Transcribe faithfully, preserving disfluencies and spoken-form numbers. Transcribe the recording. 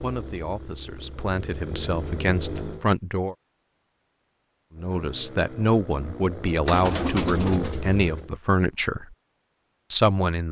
One of the officers planted himself against the front door. Noticed that no one would be allowed to remove any of the furniture. Someone in